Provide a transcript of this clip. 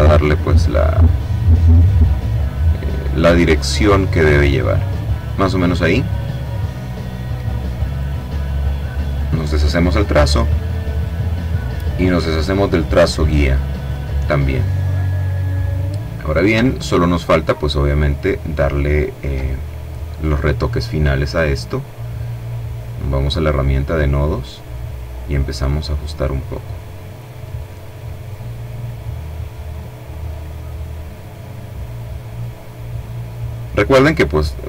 darle pues la dirección que debe llevar. Más o menos ahí. Nos deshacemos el trazo y nos deshacemos del trazo guía también. Ahora bien, solo nos falta pues obviamente darle los retoques finales a esto. Vamos a la herramienta de nodos y empezamos a ajustar un poco. Recuerden que pues